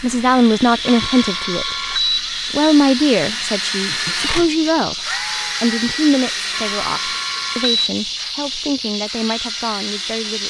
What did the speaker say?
Mrs. Allen was not inattentive to it. "Well, my dear," said she, "suppose you go." And in 2 minutes they were off. Ovation, held thinking that they might have gone with very little